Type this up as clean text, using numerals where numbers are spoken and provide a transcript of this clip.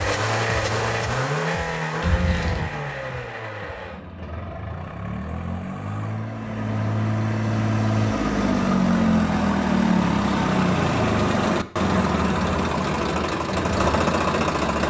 (no speech)